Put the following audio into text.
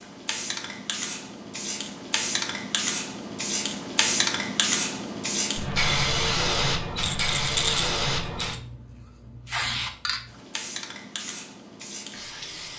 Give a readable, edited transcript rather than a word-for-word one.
(no speech)